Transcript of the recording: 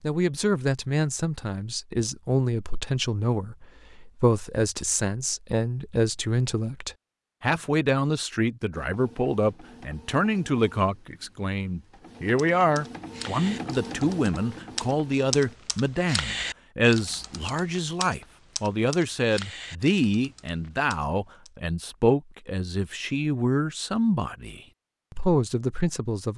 Now we observe that man sometimes is only a potential knower, both as to sense and as to intellect. Halfway down the street, the driver pulled up and, turning to Lecoq, exclaimed, "Here we are." One of the two women called the other Madame, as large as life, while the other said thee and thou, and spoke as if she were somebody. Opposed of the principles of